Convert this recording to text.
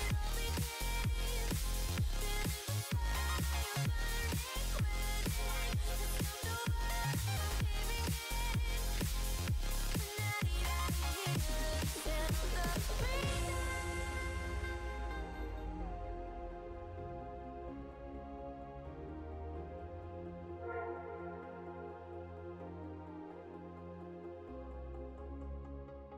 (no speech)